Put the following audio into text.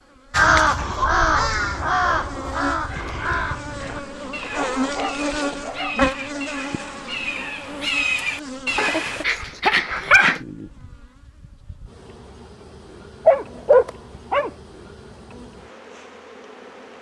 (no speech)